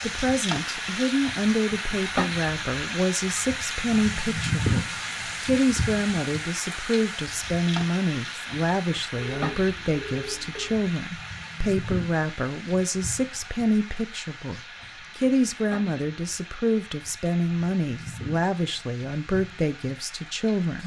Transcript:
The present, hidden under the paper wrapper, was a 6-penny picture book. Kitty's grandmother disapproved of spending money lavishly on birthday gifts to children. Paper wrapper was a 6-penny picture book. Kitty's grandmother disapproved of spending money lavishly on birthday gifts to children.